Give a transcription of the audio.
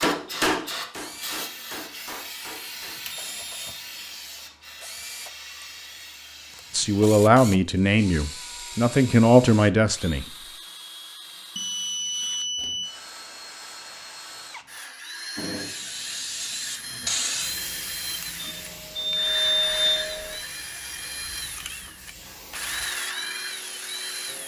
You will allow me to name you. Nothing can alter my destiny.